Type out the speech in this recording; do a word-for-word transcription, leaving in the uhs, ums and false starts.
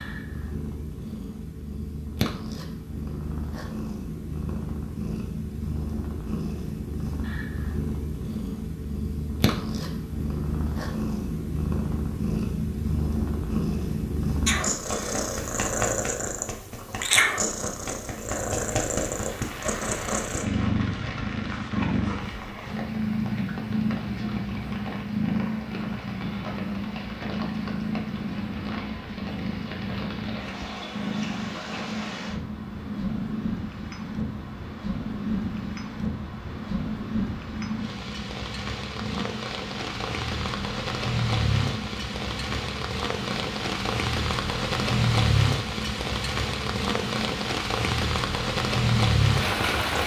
(no speech)